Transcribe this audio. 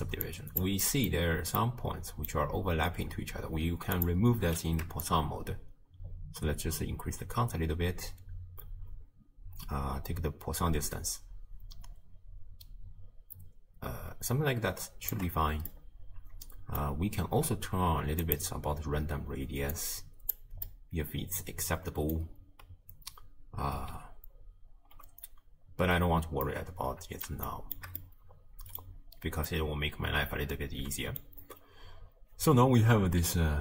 subdivision, we see there are some points which are overlapping to each other. We can remove that in Poisson mode. So let's just increase the count a little bit. Take the Poisson distance. Something like that should be fine. We can also turn on a little bit about random radius, if it's acceptable. But I don't want to worry about it now, because it will make my life a little bit easier. So now we have this